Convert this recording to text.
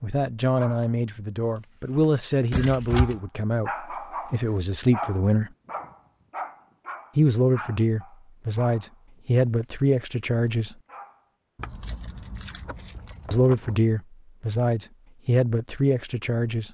With that, John and I made for the door, but Willis said he did not believe it would come out, if it was asleep for the winter. He was loaded for deer. Besides, he had but 3 extra charges.